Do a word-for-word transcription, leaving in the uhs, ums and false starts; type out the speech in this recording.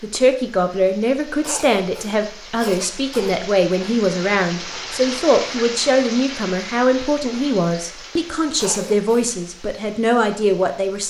The turkey gobbler never could stand it to have others speak in that way when he was around, so he thought he would show the newcomer how important he was. He was conscious of their voices, but had no idea what they were